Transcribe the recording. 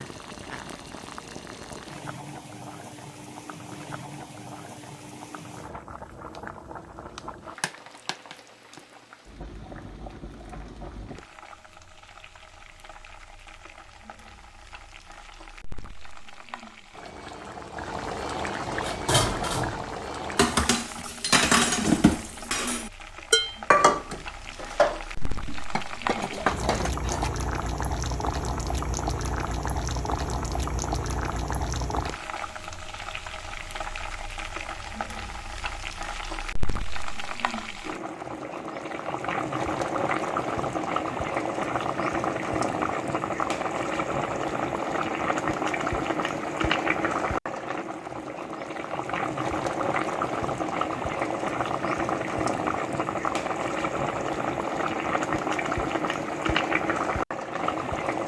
(no speech)